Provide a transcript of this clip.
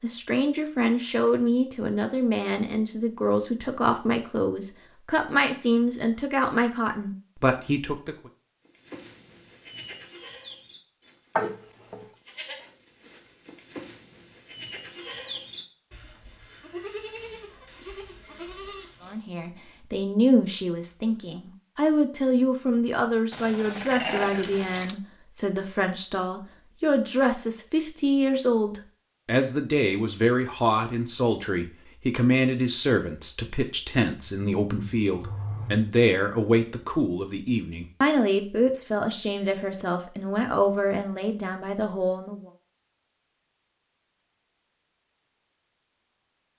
The stranger friend showed me to another man and to the girls, who took off my clothes, cut my seams, and took out my cotton. But he took the queen. On here, they knew she was thinking. "I would tell you from the others by your dress, Raggedy Ann," said the French doll. "Your dress is 50 years old." As the day was very hot and sultry, he commanded his servants to pitch tents in the open field, and there await the cool of the evening. Finally, Boots felt ashamed of herself and went over and laid down by the hole in the wall.